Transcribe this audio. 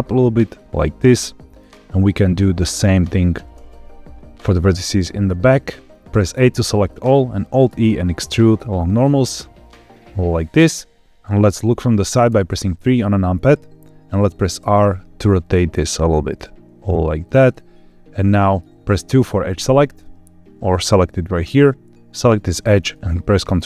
up a little bit like this, and we can do the same thing for the vertices in the back. Press A to select all and Alt E and extrude along normals like this. And let's look from the side by pressing 3 on a numpad, and let's press R to rotate this a little bit like that. And now press 2 for edge select, or select it right here. Select this edge and press Ctrl